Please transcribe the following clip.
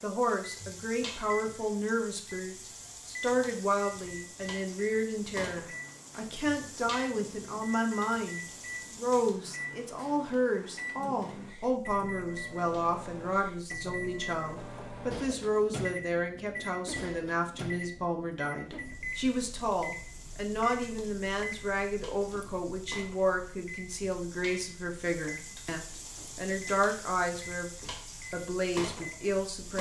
The horse, a great, powerful, nervous brute, started wildly and then reared in terror. I can't die with it on my mind. Rose, it's all hers, all. Old Palmer was well off and Rod was his only child, but this Rose lived there and kept house for them after Miss Palmer died. She was tall, and not even the man's ragged overcoat which she wore could conceal the grace of her figure, and her dark eyes were ablaze with ill-suppressed